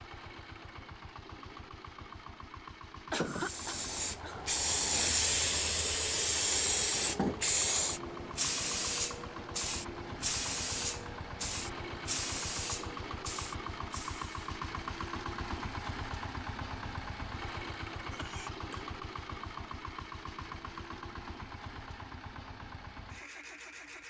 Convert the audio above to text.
(no speech)